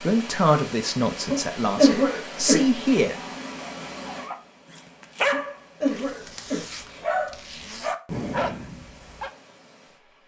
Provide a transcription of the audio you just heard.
Grow tired of this nonsense at last. See here.